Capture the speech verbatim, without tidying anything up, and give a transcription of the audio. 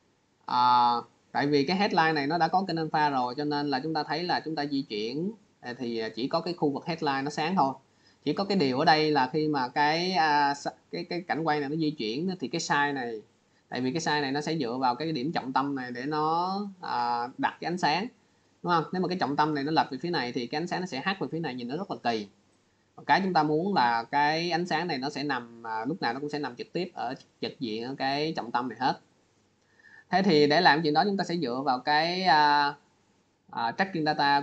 À, tại vì cái headline này nó đã có kênh alpha rồi, cho nên là chúng ta thấy là chúng ta di chuyển thì chỉ có cái khu vực headline nó sáng thôi. Chỉ có cái điều ở đây là khi mà cái cái cái cảnh quay này nó di chuyển thì cái size này, tại vì cái size này nó sẽ dựa vào cái điểm trọng tâm này để nó à, đặt cái ánh sáng, đúng không? Nếu mà cái trọng tâm này nó lệch về phía này thì cái ánh sáng nó sẽ hắt về phía này, nhìn nó rất là kỳ. Cái chúng ta muốn là cái ánh sáng này nó sẽ nằm à, lúc nào nó cũng sẽ nằm trực tiếp ở trực diện ở cái trọng tâm này hết. Thế thì để làm chuyện đó chúng ta sẽ dựa vào cái à, à, tracking data